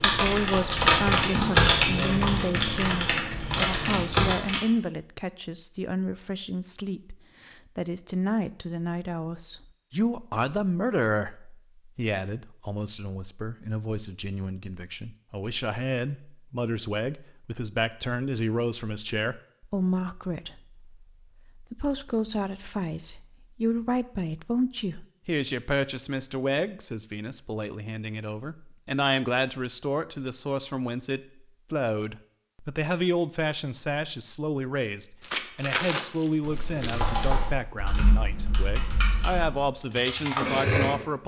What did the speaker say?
The boy was profoundly hushed in the noonday stillness of a house where an invalid catches the unrefreshing sleep that is denied to the night hours. "You are the murderer," he added, almost in a whisper, in a voice of genuine conviction. "I wish I had," muttered Zweg, with his back turned as he rose from his chair. "Oh, Margaret, the post goes out at 5. You will write by it, won't you?" "Here's your purchase, Mr. Wegg," says Venus, politely handing it over. "And I am glad to restore it to the source from whence it flowed." But the heavy old-fashioned sash is slowly raised, and a head slowly looks in out of the dark background of night. "Wegg, I have observations as I can offer upon